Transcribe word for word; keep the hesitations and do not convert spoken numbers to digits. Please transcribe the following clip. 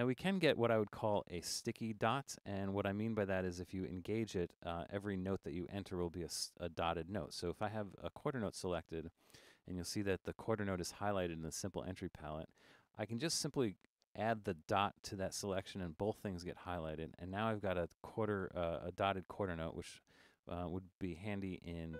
Now we can get what I would call a sticky dot, and what I mean by that is if you engage it, uh, every note that you enter will be a, a dotted note. So if I have a quarter note selected, and you'll see that the quarter note is highlighted in the simple entry palette, I can just simply add the dot to that selection and both things get highlighted. And now I've got a quarter, uh, a dotted quarter note, which uh, would be handy in